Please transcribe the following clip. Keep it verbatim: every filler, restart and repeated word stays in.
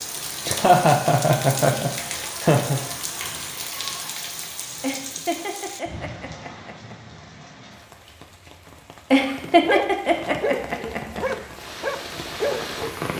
(no speech)